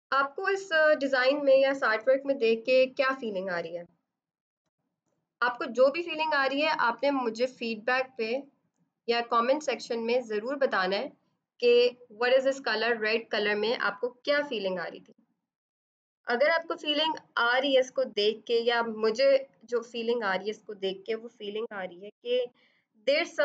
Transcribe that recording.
आपको इस डिज़ाइन में या आर्ट वर्क में देख के क्या फीलिंग आ रही है? आपको जो भी फीलिंग आ रही है आपने मुझे फीडबैक पे या कमेंट सेक्शन में ज़रूर बताना है कि what is this colour, red colour में आपको क्या फीलिंग आ रही थी। अगर आपको फीलिंग आ रही है इसको देख के, या मुझे जो फीलिंग आ रही है इसको देख के वो फीलिंग आ रही है कि देयर